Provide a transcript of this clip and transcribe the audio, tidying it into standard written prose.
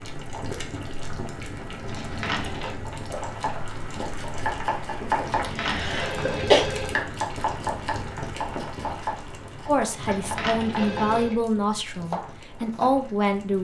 The horse had his own invaluable nostrum, and all went the